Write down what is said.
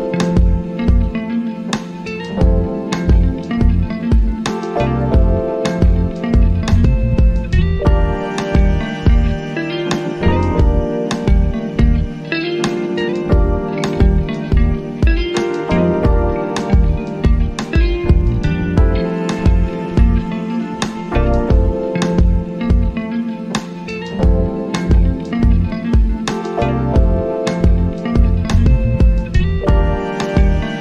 (no speech)